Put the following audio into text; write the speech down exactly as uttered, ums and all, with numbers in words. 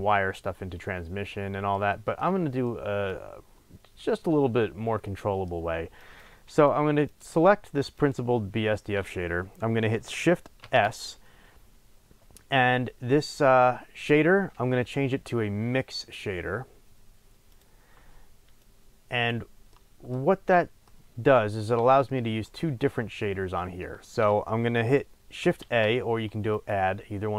wire stuff into transmission and all that, but I'm going to do a, just a little bit more controllable way. So I'm going to select this principled B S D F shader. I'm going to hit Shift S, and this uh, shader, I'm going to change it to a mix shader. And what that does is it allows me to use two different shaders on here. So I'm going to hit Shift A, or you can do add, either one